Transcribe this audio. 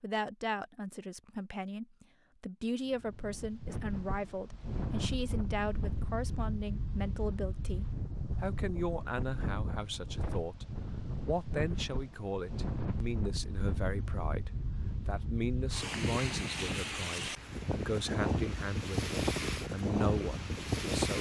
"Without doubt," answered his companion. "The beauty of a person is unrivaled, and she is endowed with corresponding mental ability." "How can your Anna Howe have such a thought? What then shall we call it? Meanness in her very pride. That meanness rises with her pride, and goes hand in hand with it, and no one is so